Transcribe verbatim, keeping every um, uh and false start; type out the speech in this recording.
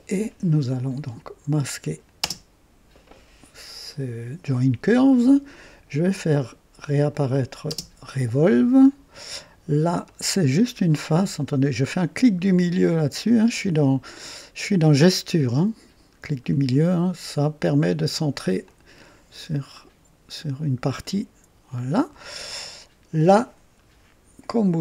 Et nous allons donc masquer ce Join Curves. Je vais faire réapparaître Revolve. Là, c'est juste une face. Attendez, je fais un clic du milieu là-dessus. Hein. Je suis dans, je suis dans Gesture. Hein. Clic du milieu, hein. Ça permet de centrer sur, sur une partie. Voilà. Là, comme vous